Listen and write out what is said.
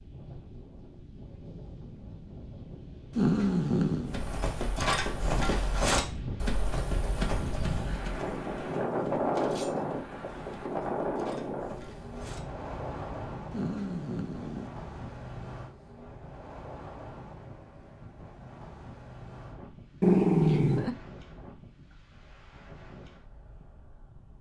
(no speech)